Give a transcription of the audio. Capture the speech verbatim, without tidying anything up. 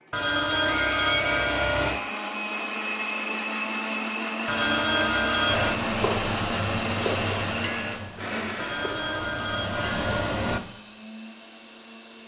(no speech)